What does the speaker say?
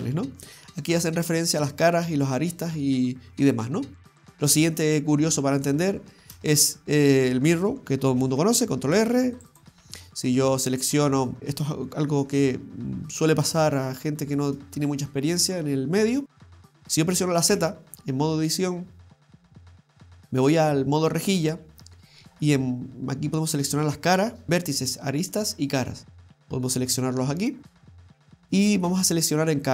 ¿no? Aquí hacen referencia a las caras y los aristas y demás, ¿no? Lo siguiente curioso para entender es el mirror, que todo el mundo conoce, control R. Si yo selecciono, esto es algo que suele pasar a gente que no tiene mucha experiencia en el medio. Si yo presiono la Z en modo edición, me voy al modo rejilla y aquí podemos seleccionar las caras, vértices, aristas y caras. Podemos seleccionarlos aquí y vamos a seleccionar en cara.